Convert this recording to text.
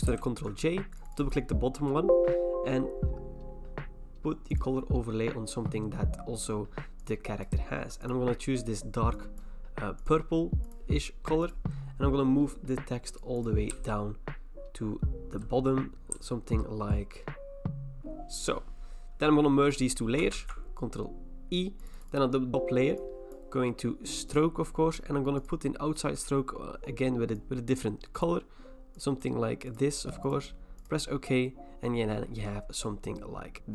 So Ctrl-J, double-click the bottom one, and put the color overlay on something that also the character has. And I'm going to choose this dark purple-ish color, and I'm going to move the text all the way down to the bottom, something like so. Then I'm going to merge these two layers, Ctrl-E, then on the top layer, going to stroke of course, and I'm going to put an outside stroke again with a different color, something like this of course. Press OK, and then you have something like